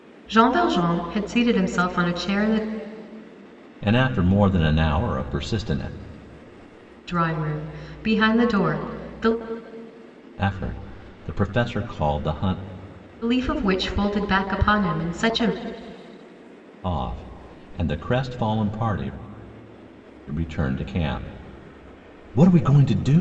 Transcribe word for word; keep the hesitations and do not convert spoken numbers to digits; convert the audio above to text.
Jean Valjean had seated himself on a chair in the... And after more than an hour of persistent drawing room, behind the door, the... effort, the professor called the hunt, the leaf of which folded back upon him in such a... off, and the crestfallen party returned to camp. "What are we going to do?"